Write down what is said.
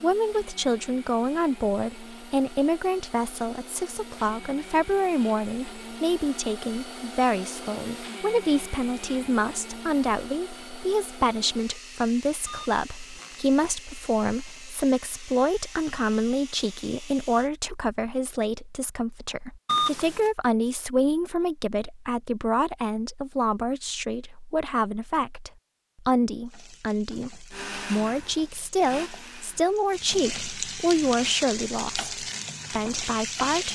Women with children going on board an immigrant vessel at 6 o'clock on February morning may be taken very slowly. One of these penalties must, undoubtedly, be his banishment from this club. He must perform some exploit uncommonly cheeky in order to cover his late discomfiture. The figure of Undy swinging from a gibbet at the broad end of Lombard Street would have an effect. Undy. More cheek still more cheek, or you are surely lost. Bent by 5